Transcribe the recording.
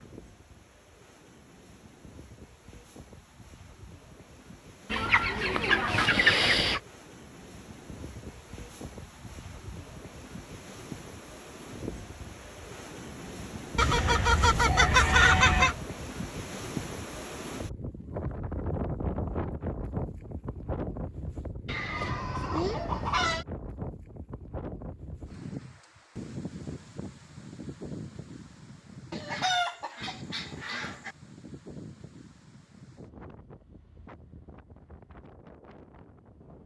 (no speech)